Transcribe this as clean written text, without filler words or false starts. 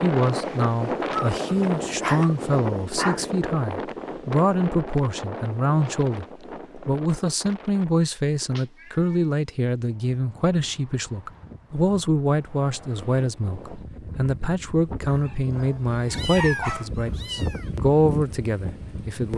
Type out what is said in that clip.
He was now a huge, strong fellow of 6 feet high, broad in proportion and round-shouldered, but with a simpering boy's face and a curly light hair that gave him quite a sheepish look. The walls were whitewashed as white as milk, and the patchwork counterpane made my eyes quite ache with its brightness. Go over together, if it